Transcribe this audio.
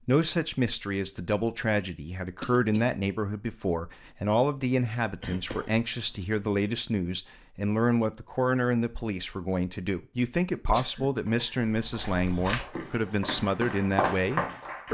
No such mystery as the double tragedy had occurred in that neighborhood before, and all of the inhabitants were anxious to hear the latest news and learn what the coroner and the police were going to do. You think it possible that Mr. and Mrs. Langmore could have been smothered in that way?